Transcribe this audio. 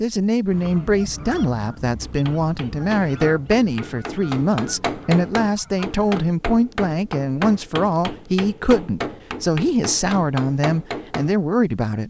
There's a neighbor named Brace Dunlap that's been wanting to marry their Benny for 3 months, and at last they told him point blank and once for all he couldn't. So he has soured on them, and they're worried about it.